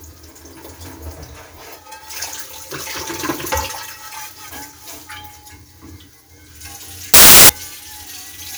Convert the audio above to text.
(no speech)